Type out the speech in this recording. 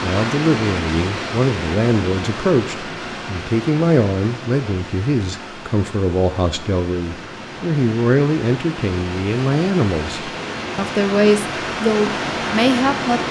While deliberating, one of the landlords approached, and taking my arm, led me to his comfortable hostel room, where he royally entertained me and my animals. Of their ways, though may have hurt